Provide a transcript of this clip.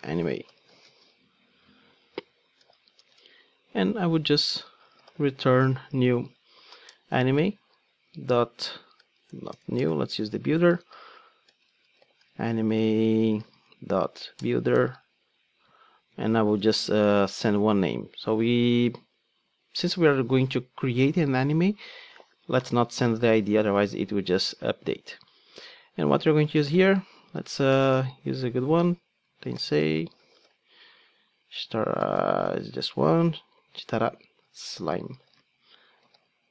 anyway. And I would just return new anime dot, not new, let's use the builder, anime dot builder, and I will just send one name. So since we are going to create an anime, let's not send the ID, otherwise it will just update. And what we're going to use here, let's use a good one. Tensei Chitara is just one, Chitara slime.